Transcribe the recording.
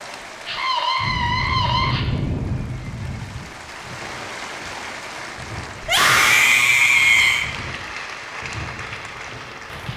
(no speech)